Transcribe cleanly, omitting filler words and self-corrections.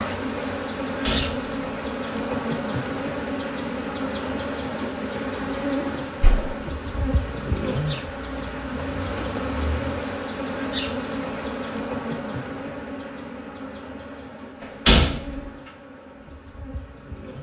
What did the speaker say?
(no speech)